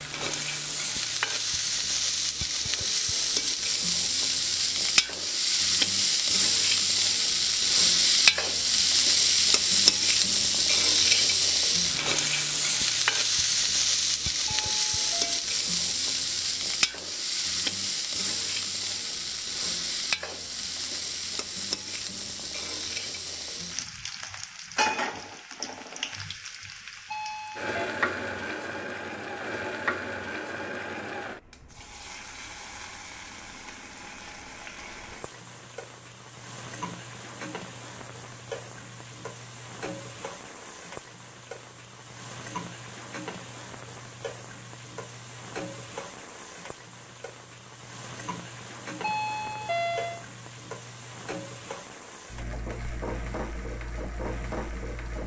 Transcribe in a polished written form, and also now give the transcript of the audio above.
(no speech)